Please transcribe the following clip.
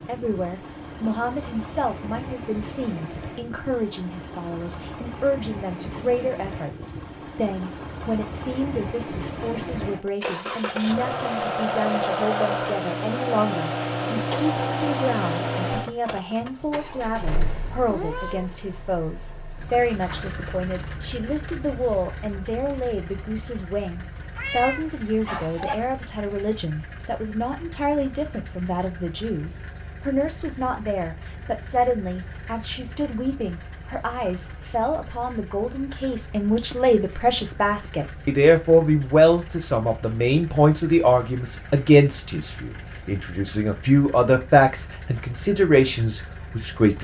Everywhere Mohammed himself might have been seen, encouraging his followers and urging them to greater efforts. Then, when it seemed as if his forces were breaking and nothing could be done to hold them together any longer, he stooped to the ground and picking up a handful of gravel, hurled it against his foes. Very much disappointed, she lifted the wool, and there lay the goose's wing. Thousands of years ago the Arabs had a religion that was not entirely different from that of the Jews. Her nurse was not there, but suddenly, as she stood weeping, her eyes fell upon the golden case in which lay the precious basket. It may therefore be well to sum up the main points of the arguments against his view, introducing a few other facts and considerations which greatly